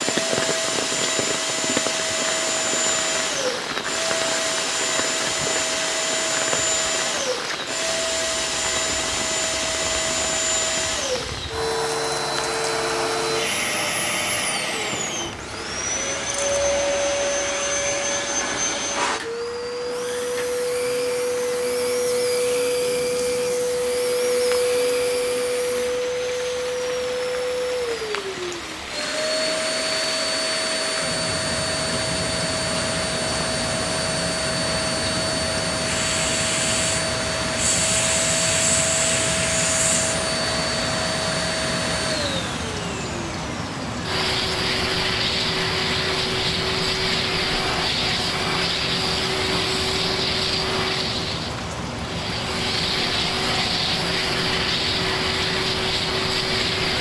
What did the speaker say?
(no speech)